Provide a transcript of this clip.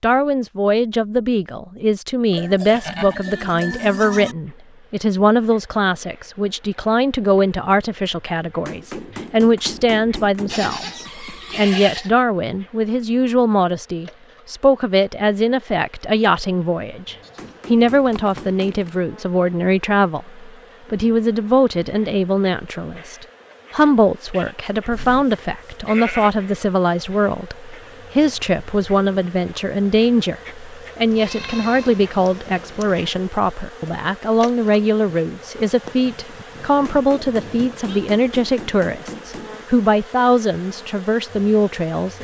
Darwin's Voyage of the Beagle is to me the best book of the kind ever written. It is one of those classics which decline to go into artificial categories, and which stand by themselves. And yet Darwin, with his usual modesty, spoke of it as in effect a yachting voyage. He never went off the native routes of ordinary travel, but he was a devoted and able naturalist. Humboldt's work had a profound effect on the thought of the civilized world. His trip was one of adventure and danger, and yet it can hardly be called exploration proper. Back along the regular routes is a feat comparable to the feats of the energetic tourists who by thousands traverse the mule trails